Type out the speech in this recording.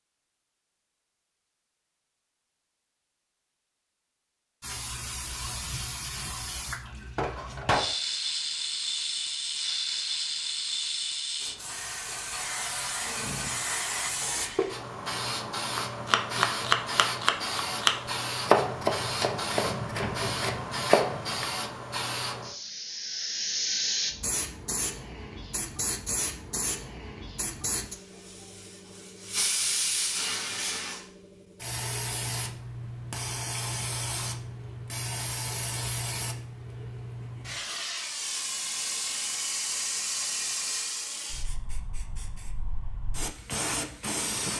(no speech)